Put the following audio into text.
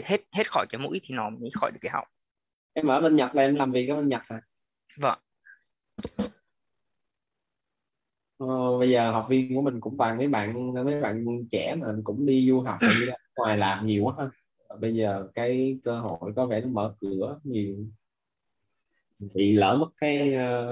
hết khỏi cái mũi thì nó mới khỏi được cái họng. Em ở bên Nhật là em làm việc ở bên Nhật hả? Vâng. Bây giờ học viên của mình cũng toàn mấy bạn trẻ mà cũng đi du học như đó, ngoài làm nhiều quá ha. Bây giờ cái cơ hội có vẻ nó mở cửa nhiều, bị lỡ mất cái